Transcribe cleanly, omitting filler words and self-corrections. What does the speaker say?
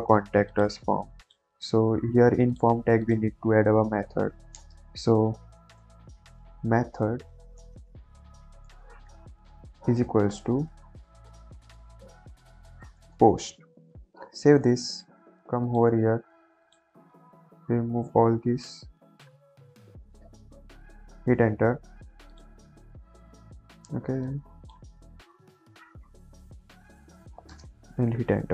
contact us form. So here in form tag we need to add our method. So method is equals to post. Save this, come over here, remove all this, hit enter. Okay, and hit enter.